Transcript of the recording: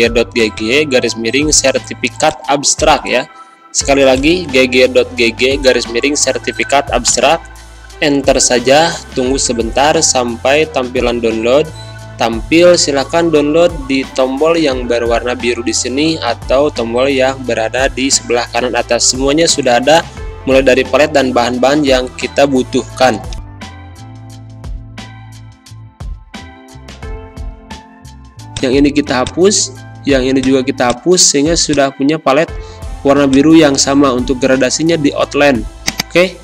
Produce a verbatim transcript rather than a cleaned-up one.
g garis miring sertifikat abstrak ya. Sekali lagi gg.gg garis miring sertifikat abstrak. Enter saja, tunggu sebentar sampai tampilan download tampil. Silahkan download di tombol yang berwarna biru di sini atau tombol yang berada di sebelah kanan atas. Semuanya sudah ada, mulai dari palet dan bahan-bahan yang kita butuhkan. Yang ini kita hapus, yang ini juga kita hapus, sehingga sudah punya palet warna biru yang sama untuk gradasinya di outline. Oke.